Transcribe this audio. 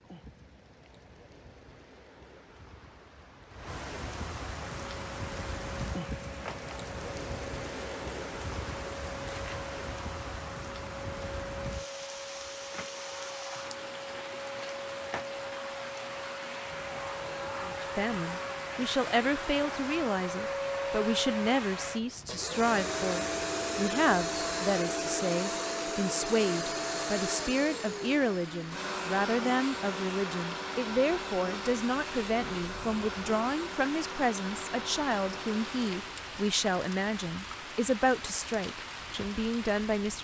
Famine, we shall ever fail to realize it, but we should never cease to strive for it. We have, that is to say, been swayed by the spirit of irreligion rather than of religion. It therefore does not prevent me from withdrawing from his presence a child whom he, we shall imagine, is about to strike. Being done by Mr.